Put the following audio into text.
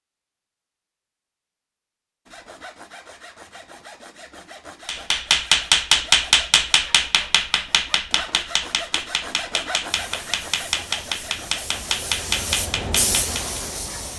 (no speech)